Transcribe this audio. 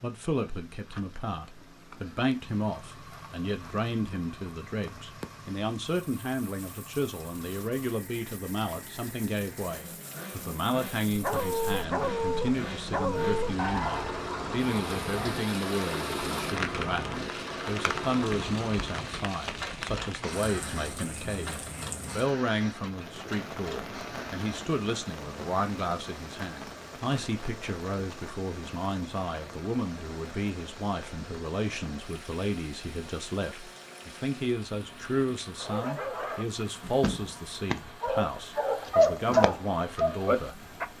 But Philip had kept him apart, had banked him off, and yet drained him to the dregs. In the uncertain handling of the chisel and the irregular beat of the mallet, something gave way. With the mallet hanging from his hand, he continued to sit in the drifting moonlight, feeling as if everything in the world had been shivered to atoms. There was a thunderous noise outside, such as the waves make in a cave. The bell rang from the street door, and he stood listening with a wine glass in his hand. An icy picture rose before his mind's eye of the woman who would be his wife and her relations with the ladies he had just left. You think he is as true as the sun? He is as false as the sea. House, of the governor's wife and daughter,